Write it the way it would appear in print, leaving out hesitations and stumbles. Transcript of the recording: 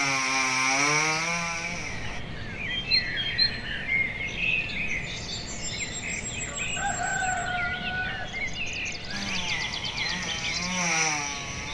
(no speech)